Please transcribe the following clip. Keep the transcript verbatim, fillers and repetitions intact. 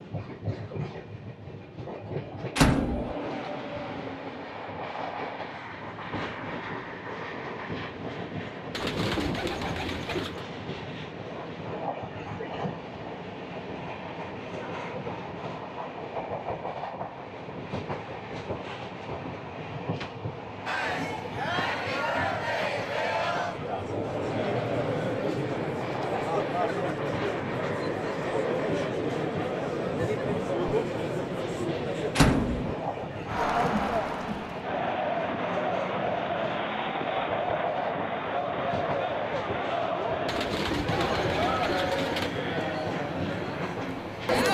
(no speech)